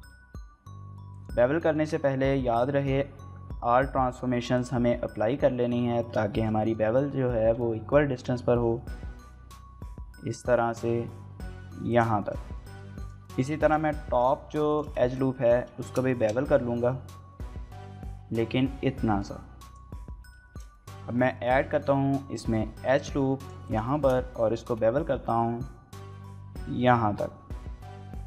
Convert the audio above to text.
Bevel करने से पहले याद रहे ऑल ट्रांसफॉर्मेशंस हमें अप्लाई कर लेनी है ताकि हमारी बेवल जो है वो इक्वल डिस्टेंस पर हो, इस तरह से यहाँ तक। इसी तरह मैं टॉप जो एज लूप है उसको भी बेवल कर लूँगा, लेकिन इतना सा। अब मैं ऐड करता हूँ इसमें एज लूप यहाँ पर और इसको बेवल करता हूँ यहाँ तक।